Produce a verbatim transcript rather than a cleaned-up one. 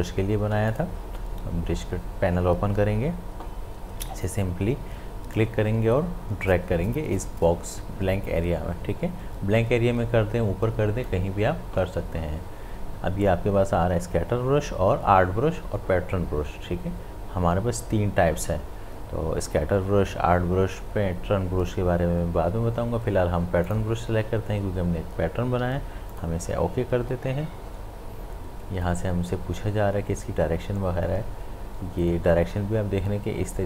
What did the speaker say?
Brush के लिए बनाया था। ब्रश का पैनल ओपन करेंगे, इसे सिंपली क्लिक करेंगे और ड्रैग करेंगे इस बॉक्स ब्लैंक एरिया में। ठीक है, ब्लैंक एरिया में कर दें, ऊपर कर दें, कहीं भी आप कर सकते हैं। अब ये आपके पास आ रहा है स्कैटर ब्रश और आर्ट ब्रश और पैटर्न ब्रश। ठीक है, हमारे पास तीन टाइप्स हैं, तो scatter brush, art brush, pattern brush के बारे में बाद में बताऊंगा। फिलहाल हम पैटर्न ब्रश सेलेक्ट करते हैं क्योंकि हमने एक पैटर्न बनाया है। हम इसे ओके कर देते हैं। यहाँ से हमसे पूछा जा रहा है कि इसकी डायरेक्शन वगैरह है, ये डायरेक्शन भी आप देखने के इस